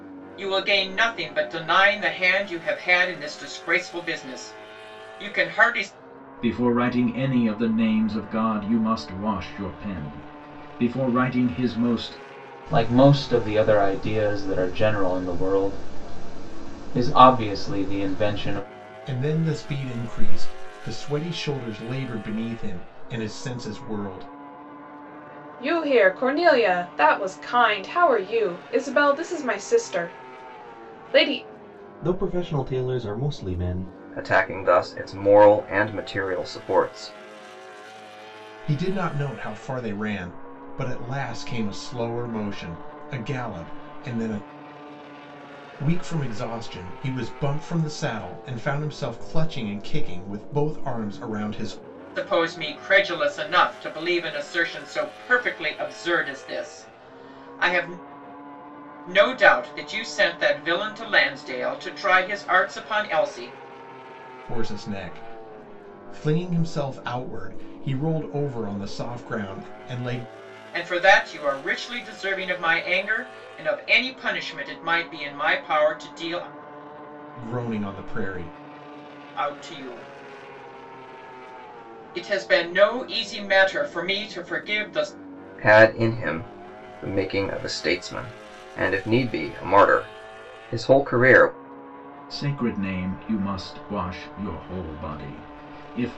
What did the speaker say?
You will gain nothing but denying the hand you have had in this disgraceful business. You can hardly... Before writing any of the names of God, you must wash your pen. Before writing His most... Like most of the other ideas that are general in the world, is obviously the invention of... And then the speed increased. The sweaty shoulders labored beneath him, and his senses whirled. You here, Cornelia! That was kind. How are you? Isabel, this is my sister. Lady... Though professional tailors are mostly men, attacking thus its moral and material supports. He did not note how far they ran, but at last came a slower motion, a gallop, and then a... Weak from exhaustion, he was bumped from the saddle and found himself clutching and kicking with both arms around his... Suppose me credulous enough to believe an assertion so perfectly absurd as this. I have no doubt that you sent that villain to Lansdale to try his arts upon Elsie. Horse's neck. Flinging himself outward, he rolled over on the soft ground and lay... And for that you are richly deserving of my anger and of any punishment it might be in my power to deal... Groaning on the prairie. Out to you. It has been no easy matter for me to forgive the... Had in him the making of a statesman, and if need be, a martyr. His whole career... Sacred name, you must wash your whole body. If